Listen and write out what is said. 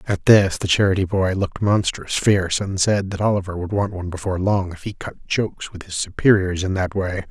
At this, the charity boy looked monstrous fierce and said that Oliver would want one before long if he cut jokes with his superiors in that way.